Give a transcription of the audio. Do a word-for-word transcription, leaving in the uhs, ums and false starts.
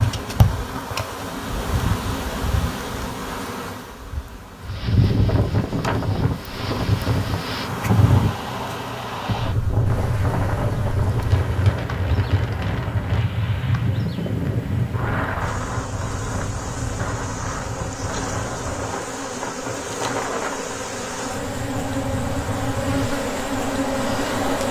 (no speech)